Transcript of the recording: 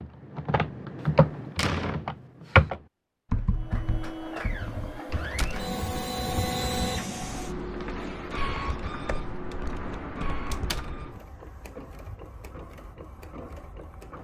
(no speech)